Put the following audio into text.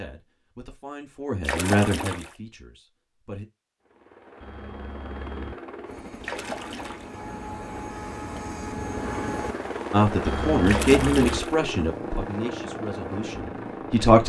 head with a fine forehead and rather heavy features, but mouth at the corners gave him an expression of pugnacious resolution. He talked